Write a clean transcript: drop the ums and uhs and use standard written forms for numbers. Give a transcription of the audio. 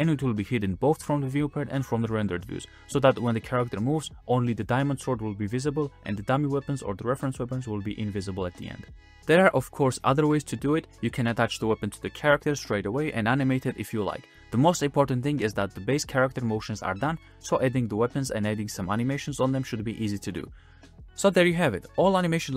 and it will be hidden both from the viewport and from the rendered views, so that when the character moves, only the diamond sword will be visible and the dummy weapons or the reference weapons will be invisible at the end. There are of course other ways to do it. You can attach the weapon to the character straight away and animate it if you like. The most important thing is that the base character motions are done, so adding the weapons and adding some animations on them should be easy to do. So there you have it, all animation